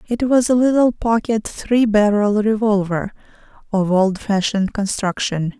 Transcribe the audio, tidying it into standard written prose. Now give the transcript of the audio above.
It was a little pocket 3-barrel revolver of old-fashioned construction,